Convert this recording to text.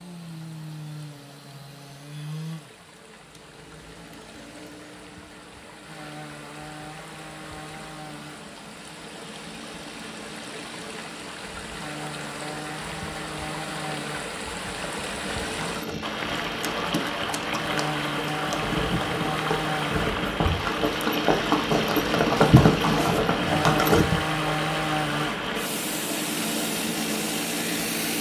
(no speech)